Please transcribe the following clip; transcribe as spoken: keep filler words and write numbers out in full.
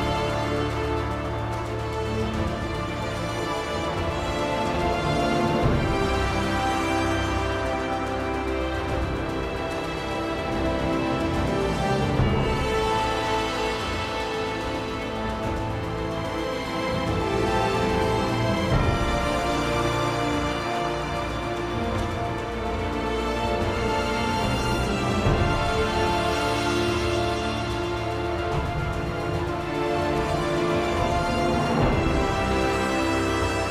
(no speech)